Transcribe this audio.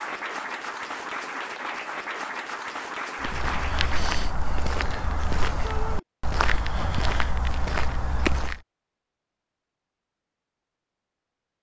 (no speech)